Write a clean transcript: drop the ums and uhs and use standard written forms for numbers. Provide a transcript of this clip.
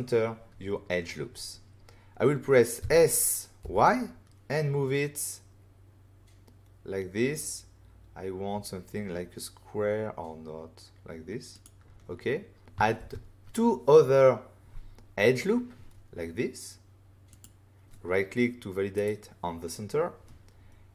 enter your edge loops. I will press SY and move it like this. I want something like a square or not, like this. Okay. Add 2 other edge loop like this. Right click to validate on the center.